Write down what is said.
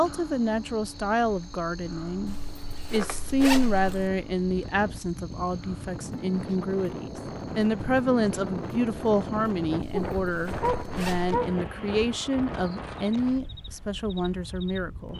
To the natural style of gardening is seen rather in the absence of all defects and incongruities, in the prevalence of a beautiful harmony and order than in the creation of any special wonders or miracles.